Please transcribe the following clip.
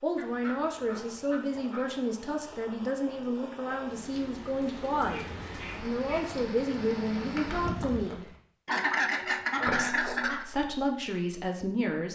Old Rhinoceros is so busy brushing his tusk that he doesn't even look around to see who's going by. And they're all so busy they won't even talk to me. Such luxuries as mirrors